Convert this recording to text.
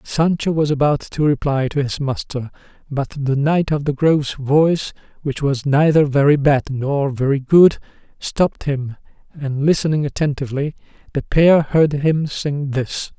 Sancho was about to reply to his master, but the Knight of the Grove's voice, which was neither very bad nor very good, stopped him, and listening attentively, the pair heard him sing this: